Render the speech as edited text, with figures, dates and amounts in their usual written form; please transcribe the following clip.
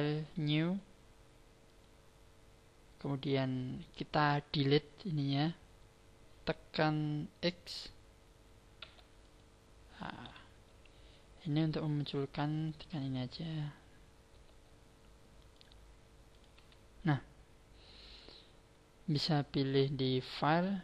new, kemudian kita delete ininya, tekan X. Nah, ini untuk memunculkan, tekan ini aja. Nah, bisa pilih di file,